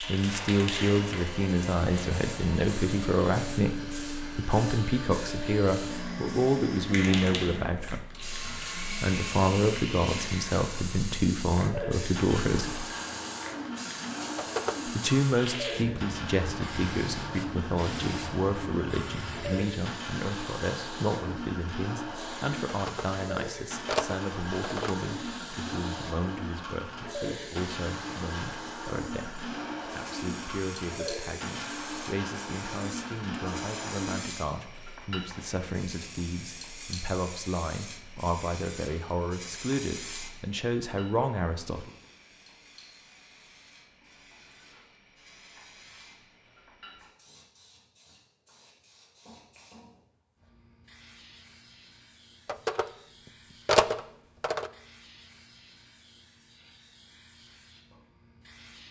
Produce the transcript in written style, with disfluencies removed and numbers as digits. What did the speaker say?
In steel shields of Athena's eyes there had been no pity for Arachne. The pomp and peacocks of Hera were all that was really noble about her, and the father of the gods himself had been too fond of the daughters. The two most deeply suggestive figures of Greek mythology were for religion Demeter, an earth goddess, not one of the Olympians, and for art Dionysus, son of a mortal woman to whom the moment of his birth was also the moment of her death. Absolute purity of the protagonist raises the entire scheme to a height of romantic art from which the sufferings of Thebes in Pelops' line are by their very horror excluded, and shows how wrong Aristotle